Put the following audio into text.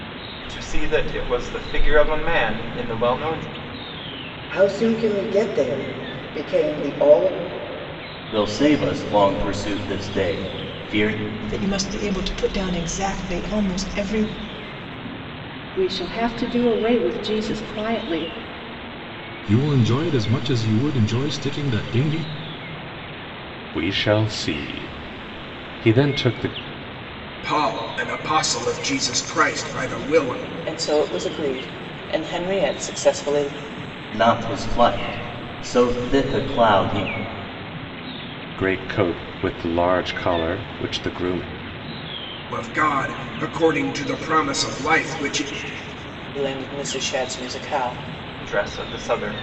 to see that it was the figure of a man in the well-known. How soon can we get there? Became the all. They'll save us long pursuit this day. Fear that you must be able to put down exactly almost every. We shall have to do away with Jesus quietly. You will enjoy it as much as you would enjoy sticking that dinghy. We shall see. He then took the. Paul, an apostle of Jesus Christ by the will of. And so it was agreed, and Henriette successfully. Not his flight. So thick a cloud he. Great coat with the large collar, which the groom. Of God, according to the promise of life which. Mrs. Shadd's musicale. Dress of the Southern.